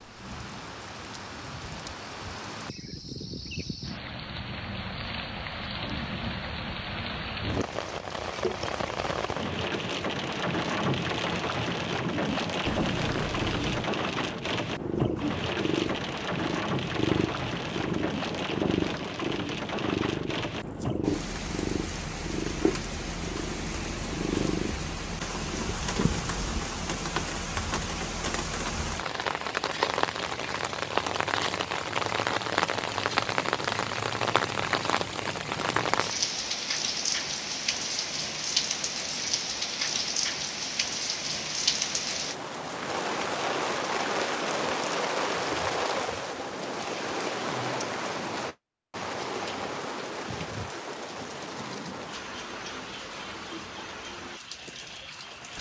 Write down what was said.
(no speech)